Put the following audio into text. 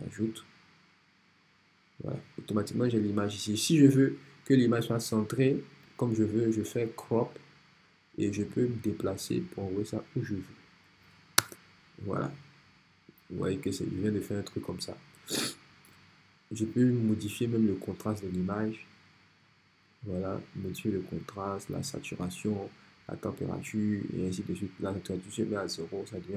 J'ajoute. Voilà, automatiquement j'ai l'image ici. Si je veux que l'image soit centrée comme je veux, je fais crop et je peux me déplacer pour envoyer ça où je veux. Voilà, vous voyez que je viens de faire un truc comme ça. Je peux modifier même le contraste de l'image. Voilà, modifier le contraste, la saturation, la température et ainsi de suite. La température se met à 0, ça devient